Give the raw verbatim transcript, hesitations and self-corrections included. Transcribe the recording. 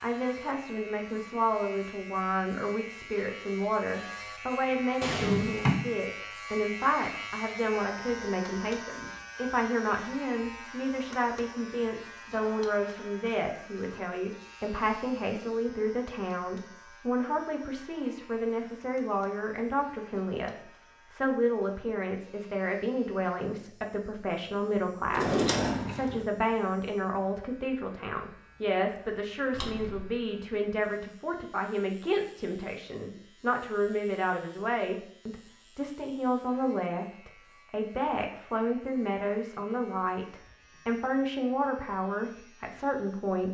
I get accustomed to making them swallow a little wine or weak spirits and water, by way of medicine when he is sick, and in fact I have done what I could to make him hate them. If I hear not him, neither should I be convinced though one rose from the dead, he would tell you. In passing hastily through the town, one hardly perceives where the necessary lawyer and doctor can live, so little appearance is there of any dwellings of the professional middle class, such as abound in our old cathedral town. Yes, but the surest means will be to endeavour to fortify him against temptation, not to remove it out of his way. Distant hills on the left, a beck flowing through meadows on the right, and furnishing water power at certain points,